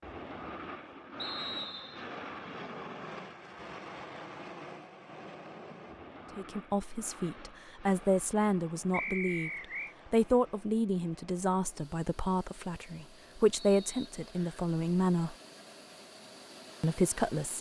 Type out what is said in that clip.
Take him off his feet, as their slander was not believed. They thought of leading him to disaster by the path of flattery, which they attempted in the following manner. Of his cutlass,